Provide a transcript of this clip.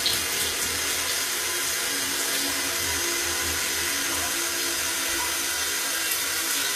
(no speech)